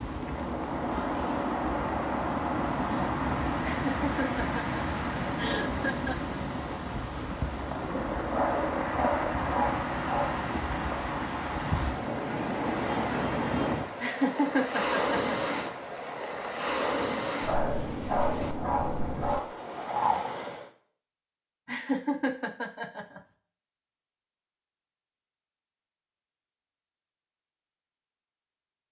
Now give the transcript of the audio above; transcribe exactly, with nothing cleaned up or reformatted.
(no speech)